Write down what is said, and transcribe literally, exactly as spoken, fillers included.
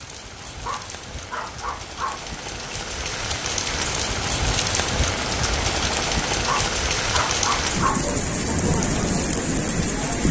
(no speech)